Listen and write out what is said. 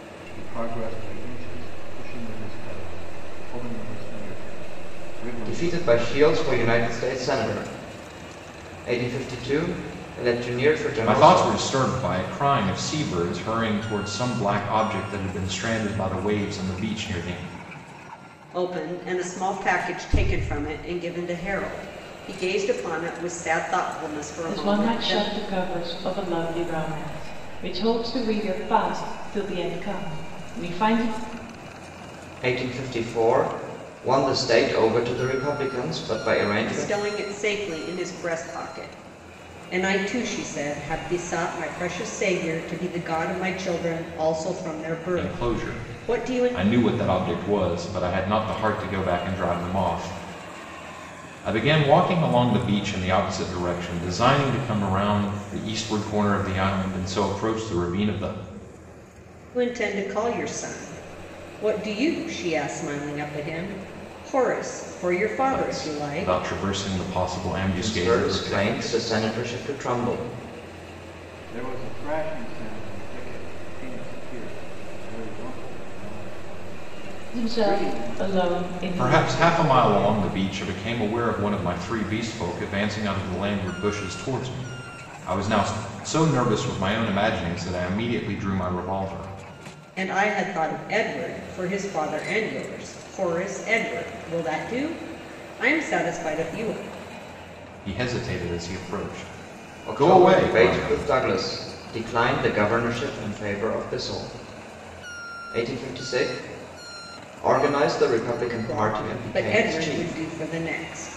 Progress by inches, pushing with his head, holding with his fingertips. Defeated by Shields for United States Senator. 1852, electioneered for General. My thoughts were disturbed by a crying of seabirds hurrying towards some black object that had been stranded by the waves on the beach near them. Opened, and a small package taken from it and given to Harold. He gazed upon it with sad thoughtfulness for a moment. As one might shut the covers of a lovely romance, which holds the reader fast till the end comes. We find it. 1854, won the state over to the Republicans, but by arrangement. Stowing it safely in his breast pocket. And I too, she said, have besought my precious Savior to be the God of my children, also from their birth. Enclosure. What do you... I knew what that object was, but I had not the heart to go back and drive them off. I began walking along the beach in the opposite direction, designing to come around the eastward corner of the island and so approach the ravine of the... You intend to call your son? What do you? She asked, smiling up at him. Horace, for your father, if you like. Without traversing the possible ambuscade of his claims, the senatorship to Trumbull. There was a thrashing sound in the thicket. Phoenix appeared, very himself alone in perhaps half a mile along the beach, I became aware of one of my three beast folk advancing out of the landward bushes towards me. I was now so nervous with my own imaginings that I immediately drew my revolver. And I had thought of Edward for his father and yours. Horace Edward. Will that do? I am satisfied if you will. He hesitated as he approached. Go away! Debate with Douglas. Declined the governorship in favor of Bissell. 1856. Organized the Republican Party and became its chief. But Edward would do for the next.